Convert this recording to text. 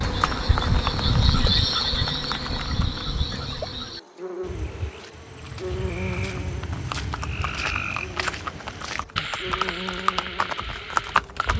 (no speech)